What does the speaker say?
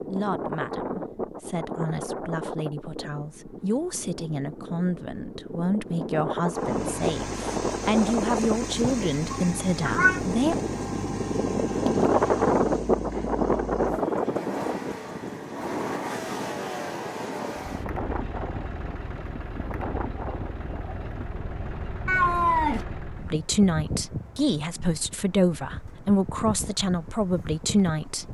"Lud, madam," said honest bluff Lady Portowles, "your sitting in a convent won't make your husband safe, and you have your children to consider. Tonight. He has posted for Dover and will cross the channel probably tonight.